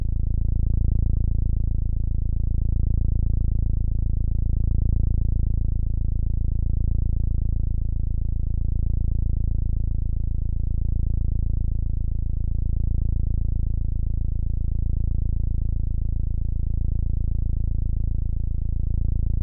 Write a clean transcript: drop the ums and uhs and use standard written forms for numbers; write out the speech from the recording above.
(no speech)